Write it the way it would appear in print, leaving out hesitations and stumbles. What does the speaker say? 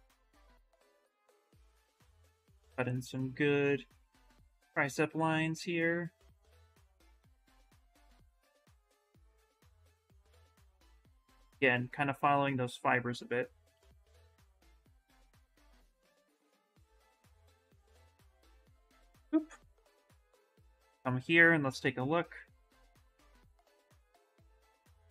Cut in some good tricep lines here. Again, kind of following those fibers a bit. Oop. Come here and let's take a look.